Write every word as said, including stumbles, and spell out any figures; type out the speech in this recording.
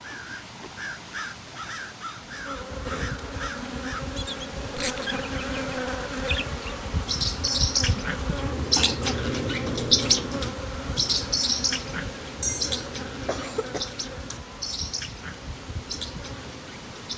(no speech)